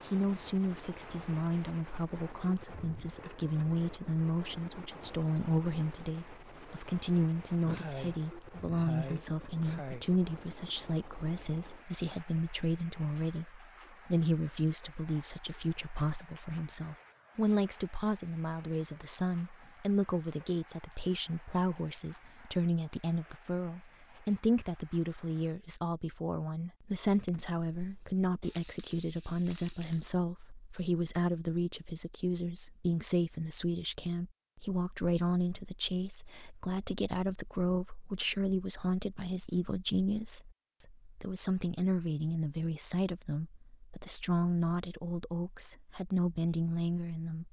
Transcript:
He no sooner fixed his mind on the probable consequences of giving way to the emotions which had stolen over him today, of continuing to notice Hetty, of allowing himself any opportunity for such slight caresses as he had been betrayed into already, than he refused to believe such a future possible for himself. One likes to pause in the mild rays of the sun and look over the gates at the patient plough horses turning at the end of the furrow, and think that the beautiful year is all before one. The sentence, however, could not be executed upon Mazeppa himself, for he was out of the reach of his accusers, being safe in the Swedish camp. He walked right on into the chase, glad to get out of the grove, which surely was haunted by his evil genius. There was something enervating in the very sight of them, but the strong knotted old oaks had no bending languor in them.